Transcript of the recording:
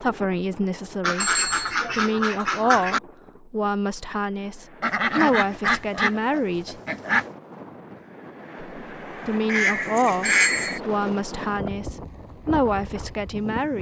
Suffering is necessary, the meaning of all. One must harness. My wife is getting married. The meaning of all. One must harness. My wife is getting married.